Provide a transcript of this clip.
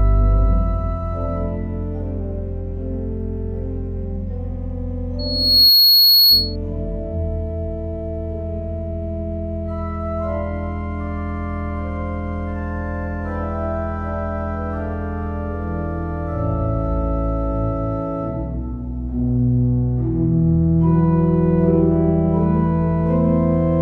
(no speech)